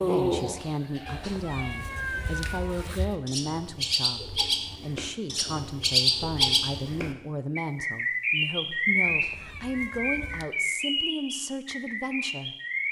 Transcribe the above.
Then she scanned me up and down, as if I were a girl in a mantle shop, and she contemplated buying either me or the mantle. No, I am going out simply in search of adventure.